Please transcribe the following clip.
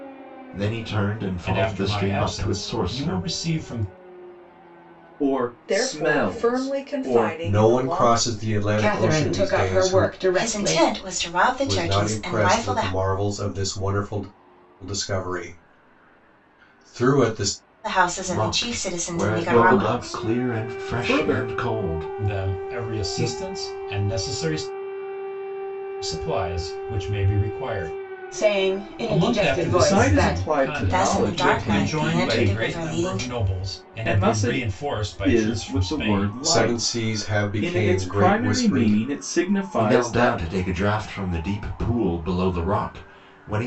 Then he turned and followed the stream up to its source. You will receive from or smell firmly confiding. No one crosses the Atlantic Ocean these days. Her work directly. His intent was to rob the churches and rifle the marvels of this wonderful discovery. Through it, the houses of the chief citizens in Nicaragua. Up clear and fresh and cold. Them every assistance and necessary supplies which may be required. Saying in a dejected voice that thus in the dark night he entered the river leading to nobles and had been reinforced by troops from Spain. 7 seas have become its great whispering. It signifies he knelt down to take a draught from the deep pool below the rock.